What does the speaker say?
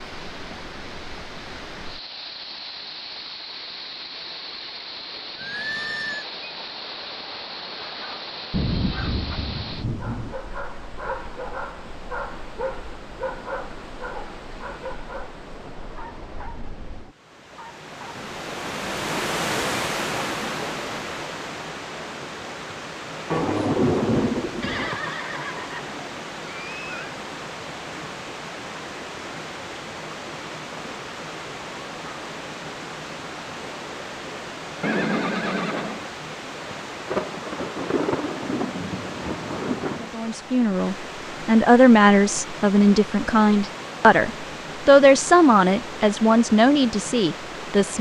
Funeral, and other matters of an indifferent kind. Butter, though there's some on it as one's no need to see, the